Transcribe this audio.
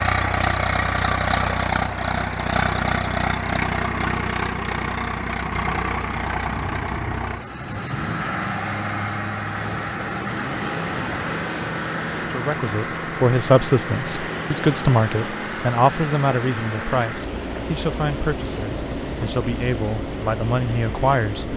Requisite for his subsistence, his goods to market, and offers them at a reasonable price, he shall find purchasers, and shall be able, by the money he acquires,